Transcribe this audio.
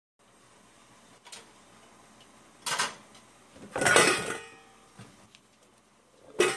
(no speech)